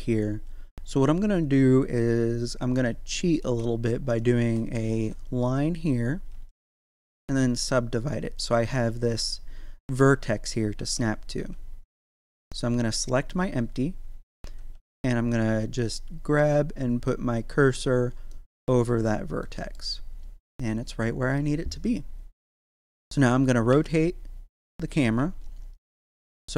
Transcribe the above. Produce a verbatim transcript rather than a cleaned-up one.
here. So what I'm going to do is I'm going to cheat a little bit by doing a line here and then subdivide it. So I have this vertex here to snap to. So I'm going to select my empty and I'm going to just grab and put my cursor over that vertex. And it's right where I need it to be. So now I'm going to rotate the camera. So